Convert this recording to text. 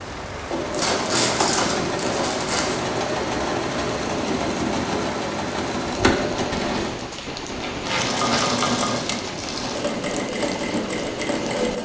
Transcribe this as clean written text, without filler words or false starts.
(no speech)